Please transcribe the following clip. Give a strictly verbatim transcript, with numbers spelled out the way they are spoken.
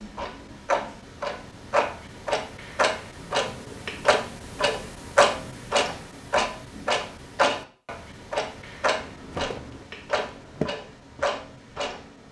(no speech)